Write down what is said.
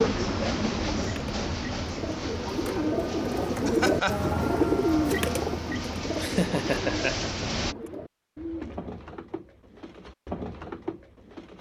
(no speech)